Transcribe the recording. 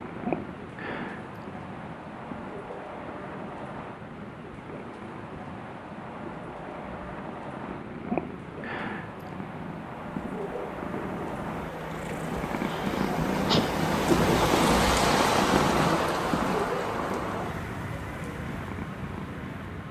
(no speech)